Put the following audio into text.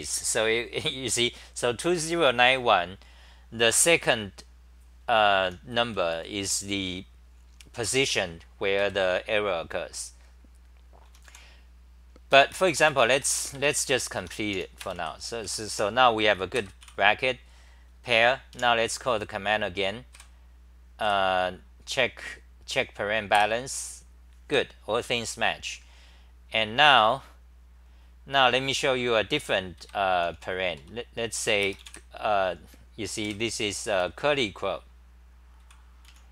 So you see, so 2091, the second number is the position where the error occurs. But for example, let's just complete it for now. So now we have a good bracket pair. Now let's call the command again. Check parent balance. Good, all things match. And now let me show you a different parent. Let's say you see this is a curly quote.